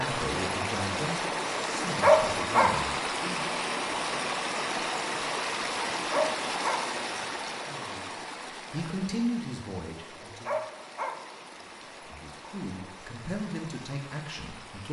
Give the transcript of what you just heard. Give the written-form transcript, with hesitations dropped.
He continued his voyage until his crew compelled him to take action